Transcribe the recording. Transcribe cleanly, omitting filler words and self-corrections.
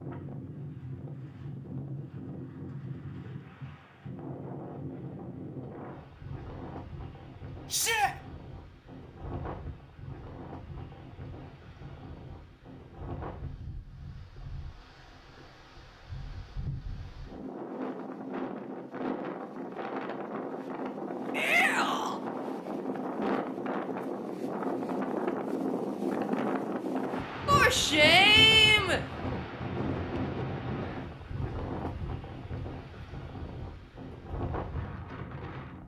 Shit! For shame!